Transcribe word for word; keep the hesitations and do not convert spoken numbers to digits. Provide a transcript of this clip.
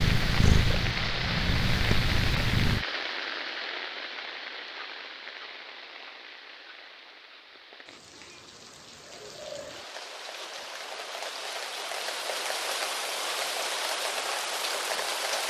(no speech)